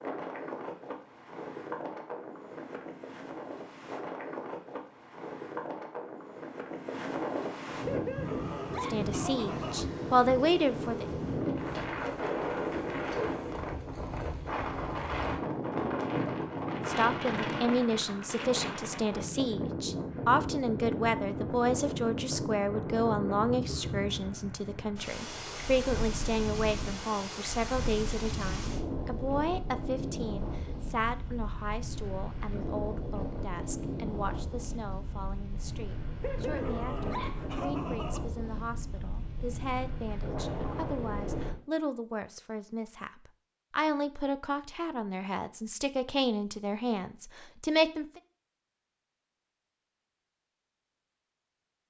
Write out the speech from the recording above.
Stand a siege while they waited for the stock of ammunition sufficient to stand a siege. Often in good weather, the boys of George's Square would go on long excursions into the country, frequently staying away from home for several days at a time. A boy of 15 sat on a high stool at an old oak desk and watched the snow falling in the street. Shortly after, Green Breeks was in the hospital, his head bandaged, but otherwise little the worse for his mishap. I only put a cocked hat on their heads and stick a cane into their hands to make them think